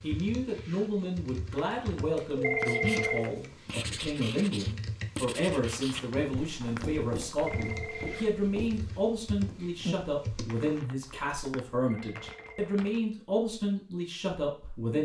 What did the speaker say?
He knew that noblemen would gladly welcome the recall of the King of England, for ever since the revolution in favour of Scotland, he had remained obstinately shut up within his castle of Hermitage.